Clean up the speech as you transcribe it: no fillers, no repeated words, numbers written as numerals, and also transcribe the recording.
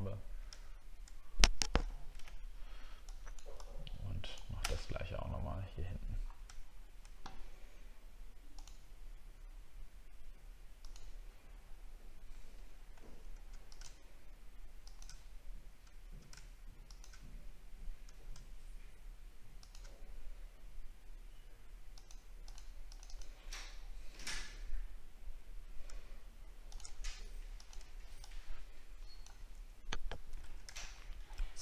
Und mache das gleiche auch nochmal hier hinten.